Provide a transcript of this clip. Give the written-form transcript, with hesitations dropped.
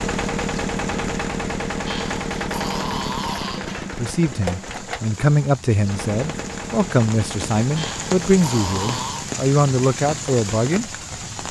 Perceived him, and coming up to him said, "Welcome, Mr. Simon. What brings you here? Are you on the lookout for a bargain?"